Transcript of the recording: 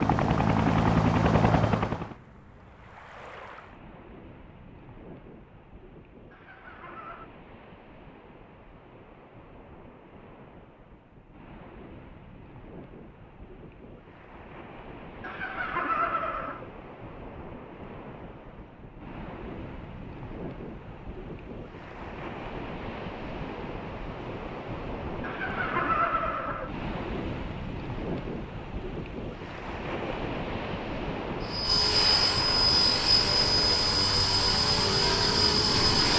(no speech)